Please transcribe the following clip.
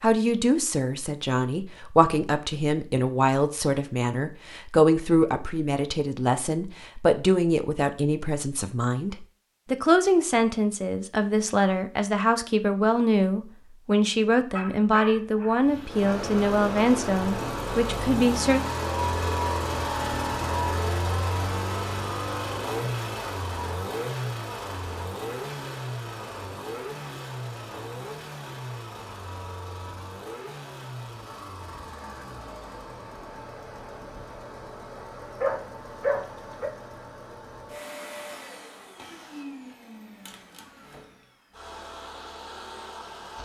"How do you do, sir?" said Johnny, walking up to him in a wild sort of manner, going through a premeditated lesson, but doing it without any presence of mind. The closing sentences of this letter, as the housekeeper well knew when she wrote them, embodied the one appeal to Noel Vanstone which could be